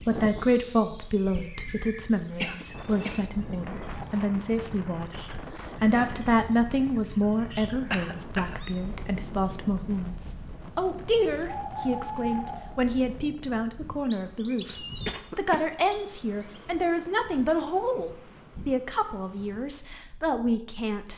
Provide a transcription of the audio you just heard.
But that great vault below it, with its memories, was set in order, and then safely walled up, and after that nothing was more ever heard of Blackbeard and his lost Mahoons. "Oh dear!" he exclaimed, when he had peeped around the corner of the roof. "The gutter ends here, and there is nothing but a hole. Be a couple of years, but we can't